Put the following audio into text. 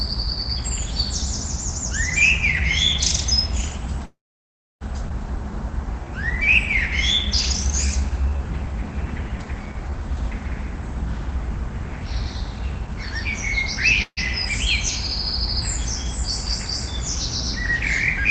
(no speech)